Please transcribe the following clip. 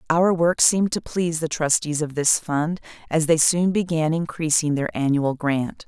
Our work seemed to please the trustees of this fund, as they soon began increasing their annual grant.